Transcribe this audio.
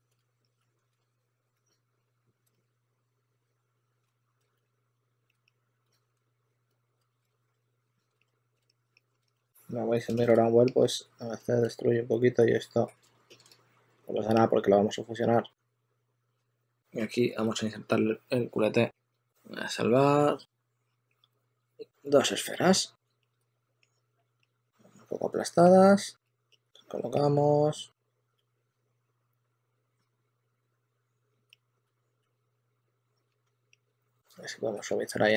La vais a mirar Rumble, pues se destruye un poquito y esto no pasa nada porque lo vamos a fusionar. Y aquí vamos a insertar el culete. Voy a salvar 2 esferas un poco aplastadas. Colocamos. A ver si podemos suavizar ahí